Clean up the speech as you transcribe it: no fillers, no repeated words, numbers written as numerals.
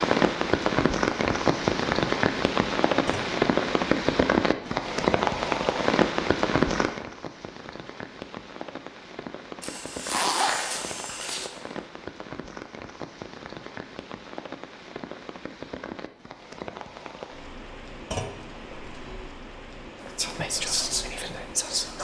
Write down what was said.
(no speech)